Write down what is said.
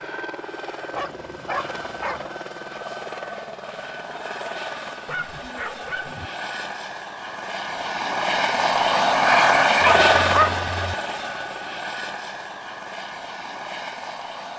(no speech)